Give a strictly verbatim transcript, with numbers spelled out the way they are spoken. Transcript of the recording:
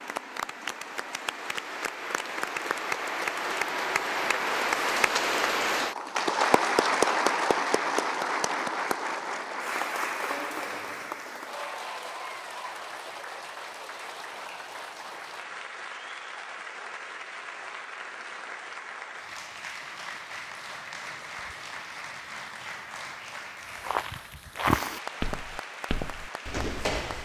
(no speech)